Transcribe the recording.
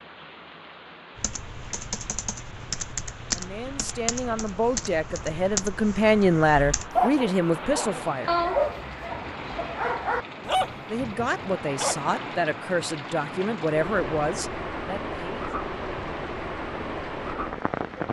A man standing on the boat deck at the head of the companion ladder greeted him with pistol fire. They had got what they sought, that accursed document, whatever it was. That